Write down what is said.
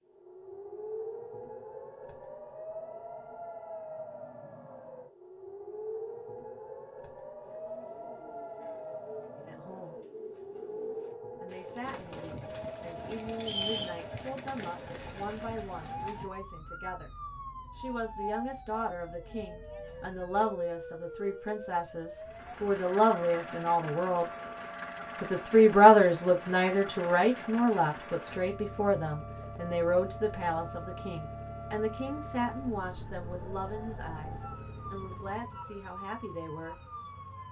At home, and they sat in the evening, and evening and midnight pulled them up, one by one, rejoicing together. She was the youngest daughter of the king, and the loveliest of the 3 princesses, who were the loveliest in all the world. But the 3 brothers looked neither to right nor left, but straight before them, and they rode to the palace of the king. And the king sat and watched them with love in his eyes, and was glad to see how happy they were.